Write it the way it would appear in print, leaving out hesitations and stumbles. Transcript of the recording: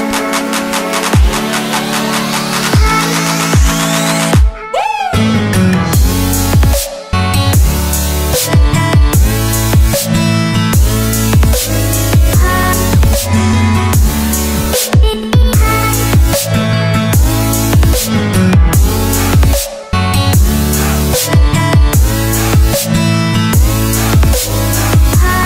(no speech)